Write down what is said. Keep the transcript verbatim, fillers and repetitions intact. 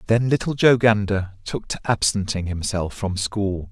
Then little Joe Gander took to absenting himself from school.